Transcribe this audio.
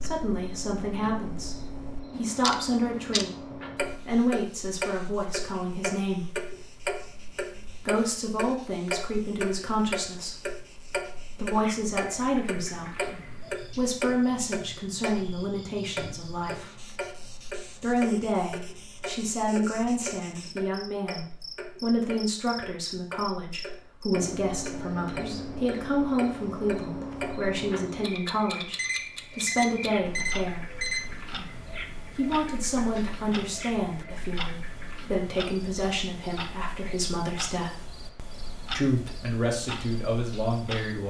Suddenly, something happens. He stops under a tree and waits as for a voice calling his name. Ghosts of old things creep into his consciousness. The voices outside of himself whisper a message concerning the limitations of life. During the day, she sat in the grandstand with the young man, one of the instructors from the college, who was a guest of her mother's. He had come home from Cleveland, where she was attending college, to spend a day at the fair. He wanted someone to understand the feeling that had taken possession of him after his mother's death. Truth and rectitude of his long-buried wife.